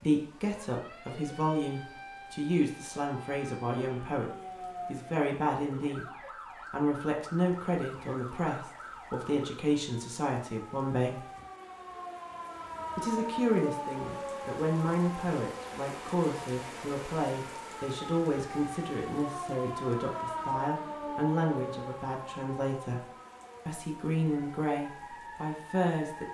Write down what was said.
The get-up of his volume, to use the slang phrase of our young poet, is very bad indeed, and reflects no credit on the press or the education society of Bombay. It is a curious thing that when minor poets write choruses for a play, they should always consider it necessary to adopt the style and language of a bad translator. I see green and grey, by firs that